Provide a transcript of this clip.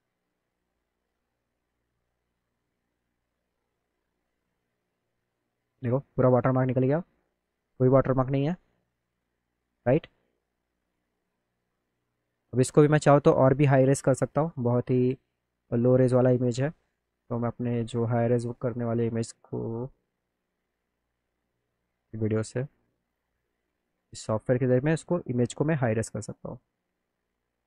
देखो पूरा water mark निकल गया, कोई वाटर मार्क नहीं है, राइट। अब इसको भी मैं चाहूँ तो और भी हाई रेस कर सकता हूँ, बहुत ही लो रेज वाला इमेज है, तो मैं अपने जो हाई रेज करने वाले इमेज को वीडियो से इस सॉफ्टवेयर के जरिए मैं इसको इमेज को मैं हाई रेस कर सकता हूँ।